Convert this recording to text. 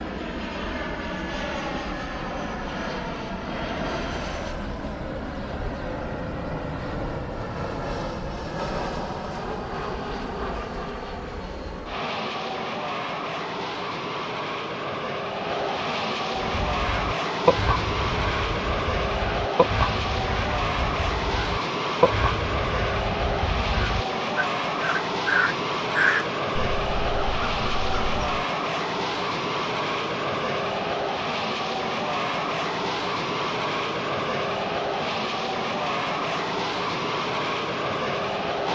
(no speech)